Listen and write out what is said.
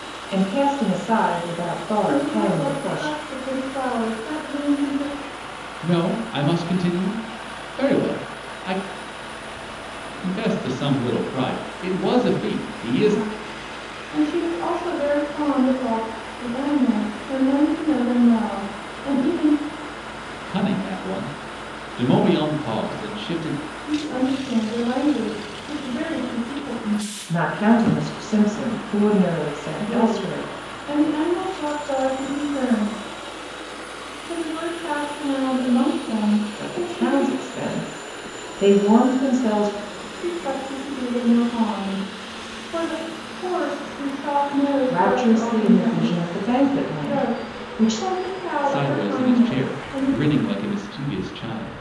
and casting aside without thought or time or question. No, I must continue. Very well. I confess to some little pride. It was a feat. He isn't. And she was also very fond of all the Diamond, for learning to know them well, and even cunning, that one. De Morbihan paused and shifted. You understand your language. It's very difficult. Not counting Mr. Simpson, who ordinarily sat elsewhere. And the animal shops are concerned. His word passed around amongst them. At the town's expense, they warned themselves to trust to do no harm. For the course, we saw no rapturously in the vision of the banquet land, which sideways in his chair, grinning like a mischievous child.